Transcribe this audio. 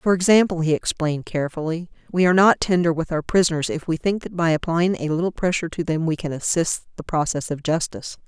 For example, he explained carefully, we are not tender with our prisoners if we think that by applying a little pressure to them we can assist the process of justice.